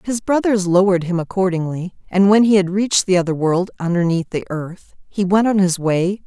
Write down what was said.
His brothers lowered him accordingly, and when he had reached the other world underneath the earth, he went on his way,